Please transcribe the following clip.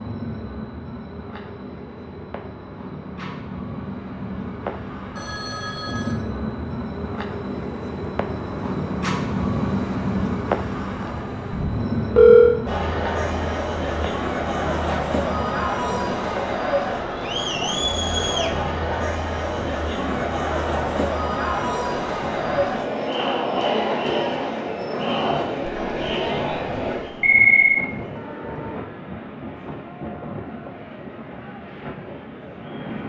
(no speech)